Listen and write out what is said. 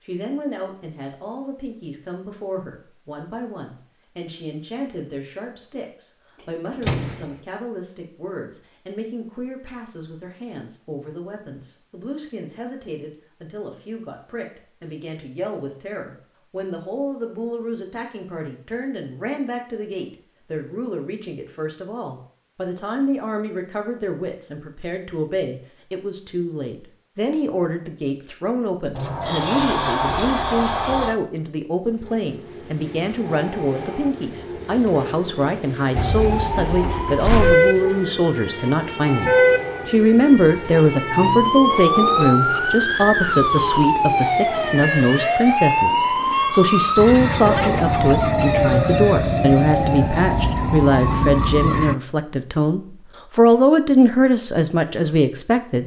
She then went out and had all the Pinkies come before her, one by one, and she enchanted their sharp sticks by muttering some cabalistic words and making queer passes with her hands over the weapons. The Blueskins hesitated until a few got pricked and began to yell with terror, when the whole of the Boolooroo's attacking party turned and ran back to the gate, their Ruler reaching it first of all. By the time the army recovered their wits and prepared to obey, it was too late. Then he ordered the gate thrown open, and immediately the Blueskins soared out into the open plain and began to run toward the Pinkies. "I know a house where I can hide so snugly that all the Boolooroo soldiers cannot find me." She remembered there was a comfortable vacant room just opposite the suite of the 6 snub-nosed princesses. So she stole softly up to it and tried the door. "I know it has to be patched," relied Fred Jim in a reflective tone, "for although it didn't hurt us as much as we expected,